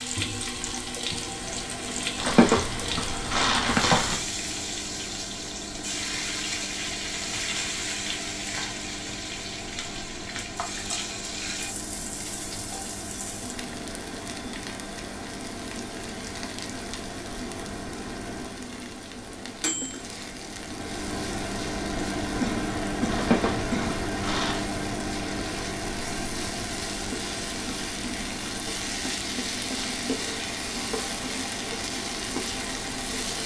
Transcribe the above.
(no speech)